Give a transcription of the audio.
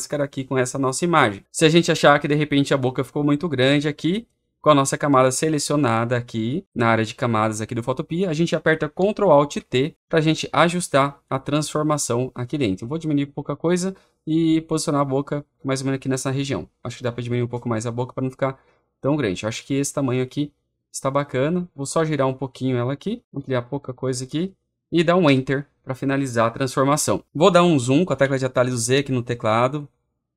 máscara aqui com essa nossa imagem. Se a gente achar que de repente a boca ficou muito grande aqui, com a nossa camada selecionada aqui, na área de camadas aqui do Photopea, a gente aperta Ctrl Alt T para a gente ajustar a transformação aqui dentro. Eu vou diminuir pouca coisa e posicionar a boca mais ou menos aqui nessa região. Acho que dá para diminuir um pouco mais a boca para não ficar tão grande. Acho que esse tamanho aqui está bacana. Vou só girar um pouquinho ela aqui, ampliar pouca coisa aqui e dar um Enter para finalizar a transformação. Vou dar um zoom com a tecla de atalho Z aqui no teclado.